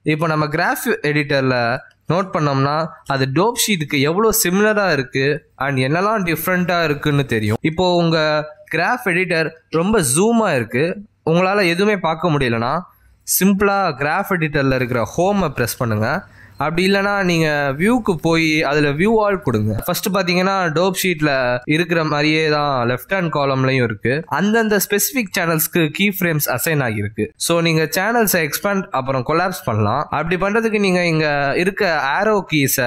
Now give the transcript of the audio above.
இப்போ நம்ம graph எடிட்டரில் note பண்ணோம்னா அது டோப் ஷீட்டுக்கு எவ்வளோ சிமிலராக இருக்குது அண்ட் என்னெல்லாம் டிஃப்ரெண்ட்டாக இருக்குன்னு தெரியும். இப்போது உங்கள் கிராஃப் எடிட்டர் ரொம்ப ஜூமாக இருக்குது, உங்களால் எதுவுமே பார்க்க முடியலன்னா சிம்பிளாக கிராஃப் எடிட்டரில் இருக்கிற ஹோமை ப்ரெஸ் பண்ணுங்கள். அப்படி இல்லைனா நீங்கள் வியூக்கு போய் அதில் வியூ ஆல் கொடுங்க. ஃபர்ஸ்ட் பார்த்தீங்கன்னா டோப் ஷீட்டில் இருக்கிற மாதிரியே தான் லெஃப்ட் ஹேண்ட் காலம்லையும் இருக்குது. அந்தந்த ஸ்பெசிஃபிக் சேனல்ஸ்க்கு கீ ஃப்ரேம்ஸ் அசைன் ஆகியிருக்கு. ஸோ நீங்கள் சேனல்ஸை எக்ஸ்பேண்ட் அப்புறம் கொலாப்ஸ் பண்ணலாம். அப்படி பண்ணுறதுக்கு நீங்கள் இங்கே இருக்க ஆரோ கீஸை